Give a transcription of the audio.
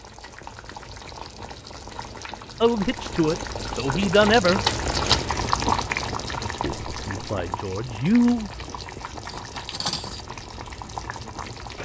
"I'll hitch to it, though he done ever." "Of course," replied George. "You